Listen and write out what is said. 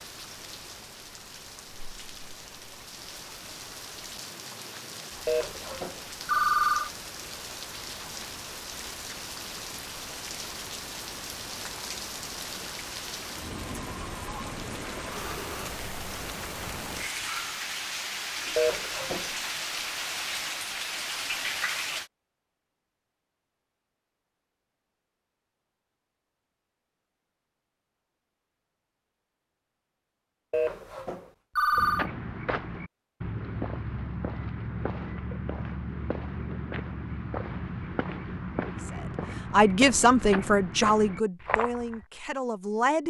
I'd give something for a jolly good boiling kettle of lead.